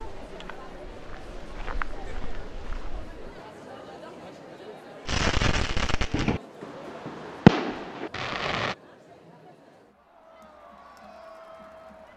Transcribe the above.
(no speech)